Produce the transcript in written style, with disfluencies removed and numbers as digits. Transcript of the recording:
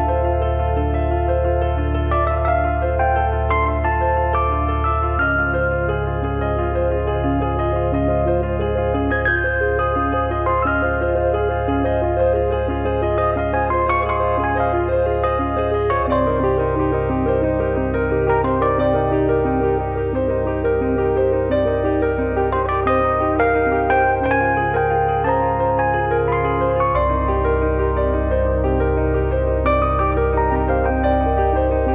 (no speech)